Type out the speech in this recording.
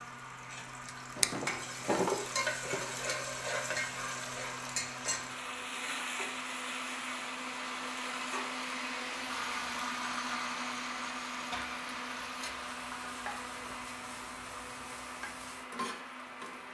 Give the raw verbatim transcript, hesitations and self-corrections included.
(no speech)